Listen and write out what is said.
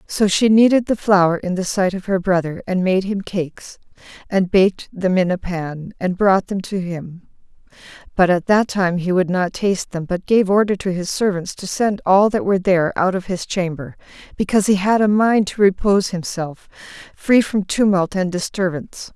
So she kneaded the flour in the sight of her brother, and made him cakes, and baked them in a pan, and brought them to him. But at that time he would not taste them, but gave order to his servants to send all that were there out of his chamber, because he had a mind to repose himself, free from tumult and disturbance.